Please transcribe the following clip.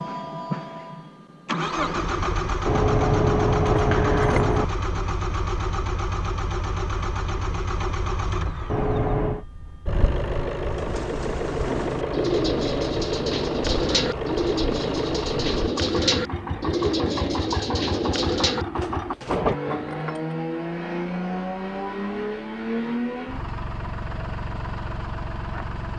(no speech)